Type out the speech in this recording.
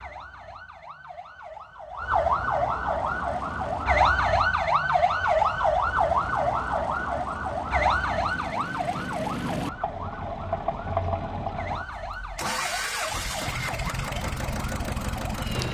(no speech)